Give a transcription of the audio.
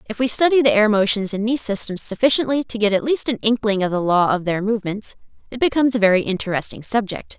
If we study the air motions in these systems sufficiently to get at least an inkling of the law of their movements, it becomes a very interesting subject.